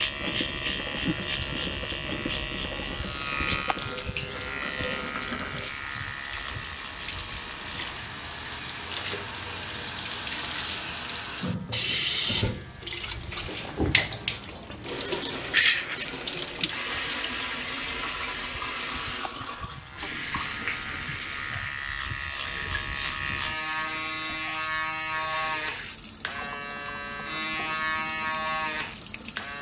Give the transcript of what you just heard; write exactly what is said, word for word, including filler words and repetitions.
(no speech)